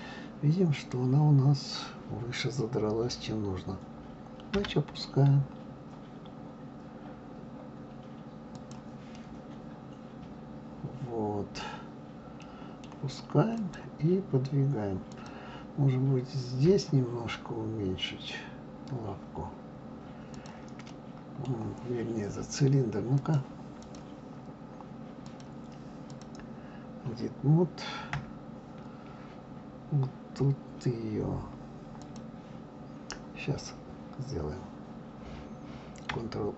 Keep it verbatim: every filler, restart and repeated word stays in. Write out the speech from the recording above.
Видим, что она у нас выше задралась, чем нужно. Значит, опускаем. Вот. Опускаем и подвигаем. Может быть, здесь немножко уменьшить лапку. Вернее, за цилиндр. Ну-ка. Вот. Вот тут ее. Сейчас сделаем. контрол